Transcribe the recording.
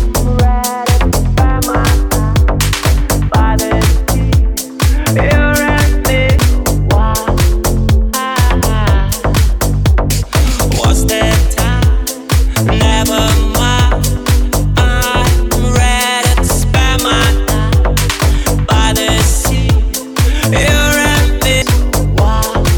(no speech)